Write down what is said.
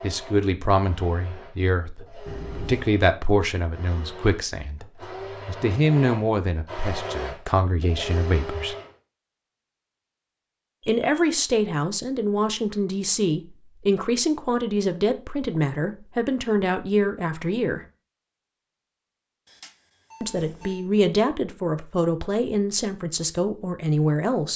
this goodly promontory, the earth, particularly that portion of it known as quicksand, was to him no more than a pestilent congregation of vapors. In every state house and in Washington, D.C., increasing quantities of dead printed matter have been turned out year after year. That it be readapted for a photoplay in San Francisco or anywhere else.